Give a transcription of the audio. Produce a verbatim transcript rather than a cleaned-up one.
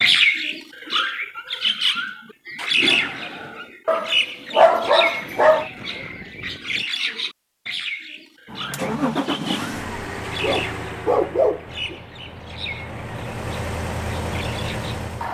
(no speech)